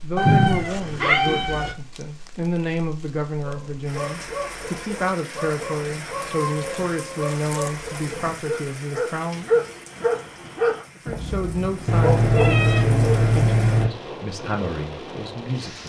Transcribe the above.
Those were warned by George Washington in the name of the governor of Virginia to keep out of territory so notoriously known to be property of the crown. The French showed no signs of Miss Amory was musical.